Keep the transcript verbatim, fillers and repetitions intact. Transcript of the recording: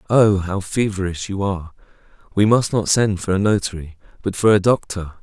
Oh, how feverish you are! We must not send for a notary, but for a doctor.